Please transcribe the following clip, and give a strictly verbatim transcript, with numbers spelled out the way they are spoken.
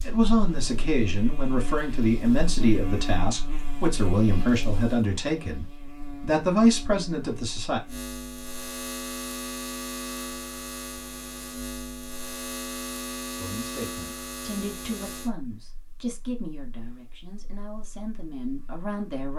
It was on this occasion, when referring to the immensity of the task which Sir William Herschel had undertaken, that the Vice President of the Society Send it to the Plums. Just give me your directions and I will send them in around there